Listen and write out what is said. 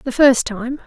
The first time,